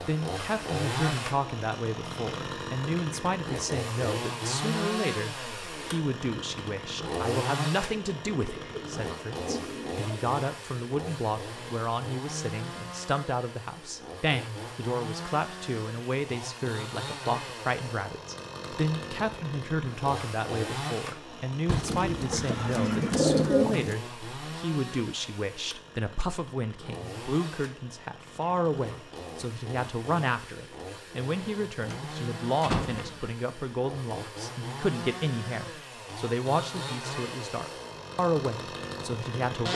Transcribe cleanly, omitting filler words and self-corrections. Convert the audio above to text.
been kept in his room talking that way before, and knew in spite of his saying no that sooner or later he would do as she wished. "I will have nothing to do with it," said Fritz, and he got up from the wooden block whereon he was sitting and stumped out of the house. Bang! The door was clapped to, and away they scurried like a flock of frightened rabbits. Then Catherine had heard him talking that way before, and knew in spite of his saying no that sooner or later he would do as she wished. Then a puff of wind came and blew Curdken's hat far away, so that he had to run after it. And when he returned, she had long finished putting up her golden locks, and he couldn't get any hair. So they watched the beast till it was dark, far away, so that he had to